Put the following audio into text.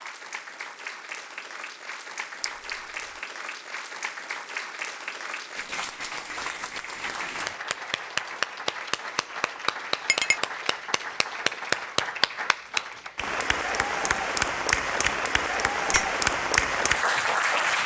(no speech)